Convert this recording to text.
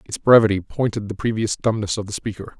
Its brevity pointed the previous dumbness of the speaker.